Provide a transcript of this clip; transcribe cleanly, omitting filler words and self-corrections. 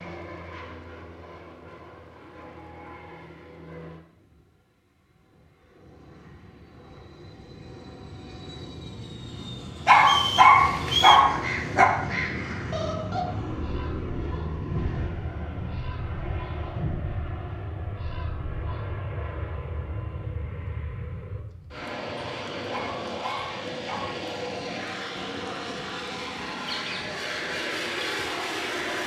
(no speech)